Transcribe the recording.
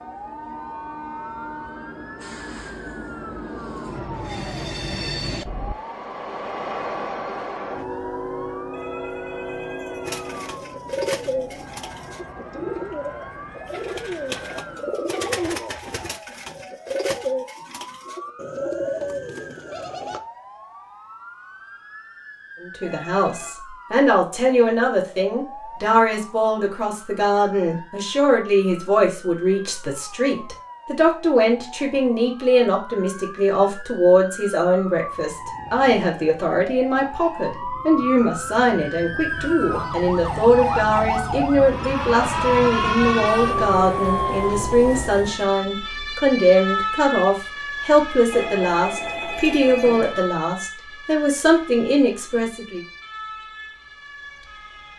To the house. And I'll tell you another thing. Darius bawled across the garden. Assuredly his voice would reach the street. The doctor went, tripping neatly and optimistically off towards his own breakfast. I have the authority in my pocket, and you must sign it, and quick too. And in the thought of Darius ignorantly blustering within the walled garden, in the spring sunshine, condemned, cut off, helpless at the last, pitiable at the last, there was something inexpressibly